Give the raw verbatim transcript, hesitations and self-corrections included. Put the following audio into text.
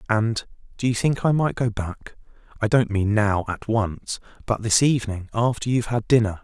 And do you think I might go back? I don't mean now at once, but this evening after you've had dinner.